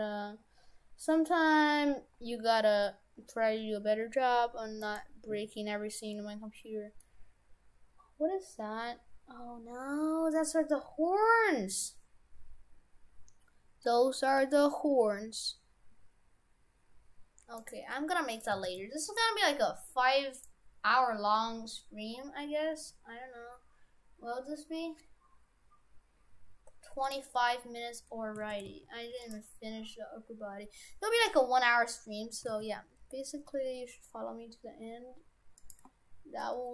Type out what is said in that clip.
Sometimes you gotta try to do a better job on not breaking everything in my computer. What is that? Oh no, that's like the horns. Those are the horns. Okay, I'm gonna make that later. This is gonna be like a 5-hour long stream, I guess. I don't know. Will this be 25 minutes already? I didn't even finish the upper body. It'll be like a 1-hour stream, so yeah. Basically, you should follow me to the end. That will